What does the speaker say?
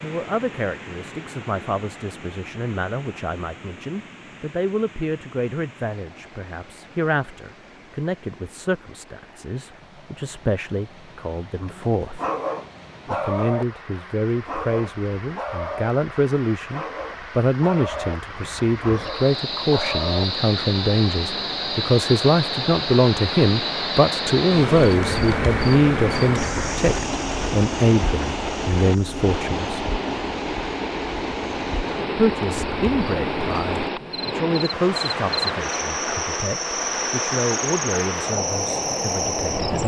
There were other characteristics of my father's disposition and manner which I might mention, but they will appear to greater advantage, perhaps, hereafter, connected with circumstances which especially called them forth. He commended his very praiseworthy and gallant resolution, but admonished him to proceed with greater caution in encountering dangers, because his life did not belong to him, but to all those who had need of him to protect and aid them in their misfortunes. Courteous inbred pride, which only the closest observation could detect, which no ordinary observers ever detected at